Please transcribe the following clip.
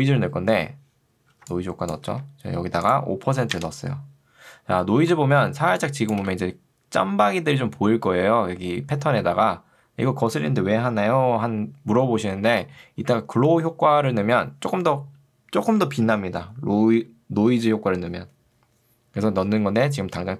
노이즈를 낼 건데 노이즈 효과 넣었죠. 자, 여기다가 5% 넣었어요. 자, 노이즈 보면 살짝 지금 보면 이제 점박이들이 좀 보일 거예요. 여기 패턴에다가 이거 거슬리는데 왜 하나요? 물어보시는데 이따가 글로우 효과를 넣으면 조금 더 빛납니다. 노이즈 효과를 넣으면. 그래서 넣는 건데 지금 당장